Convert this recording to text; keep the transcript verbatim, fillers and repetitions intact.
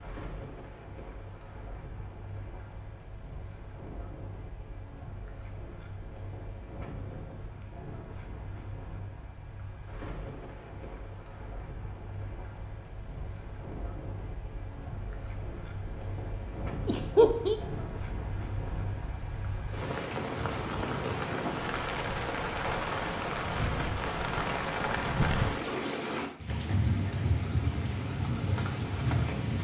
(no speech)